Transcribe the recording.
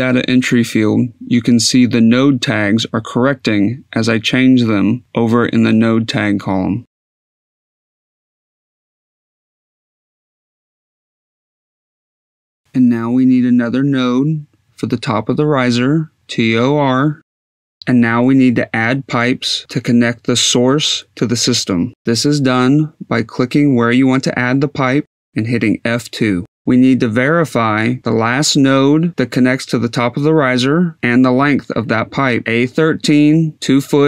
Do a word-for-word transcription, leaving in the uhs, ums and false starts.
data entry field, you can see the node tags are correcting as I change them over in the node tag column. And now we need another node for the top of the riser, T O R. And now we need to add pipes to connect the source to the system. This is done by clicking where you want to add the pipe and hitting F two. We need to verify the last node that connects to the top of the riser and the length of that pipe. A thirteen, two foot